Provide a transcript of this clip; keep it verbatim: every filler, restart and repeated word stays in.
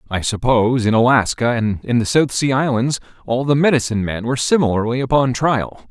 I suppose in Alaska and in the South Sea Islands, all the medicine men were similarly upon trial.